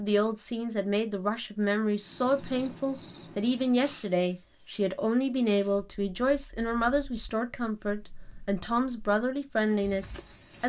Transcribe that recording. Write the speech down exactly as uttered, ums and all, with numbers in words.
The old scenes had made the rush of memories so painful that even yesterday she had only been able to rejoice in her mother's restored comfort and Tom's brotherly friendliness, as